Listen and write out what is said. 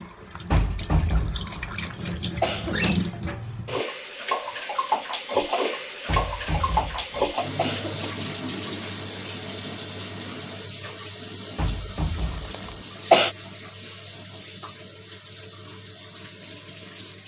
(no speech)